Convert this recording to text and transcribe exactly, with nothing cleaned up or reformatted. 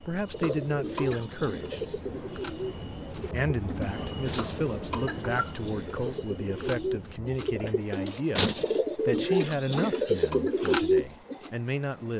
Perhaps they did not feel encouraged. And in fact, Missus Phillips looked back toward Colt with the effect of communicating the idea that she had enough men for today, and may not live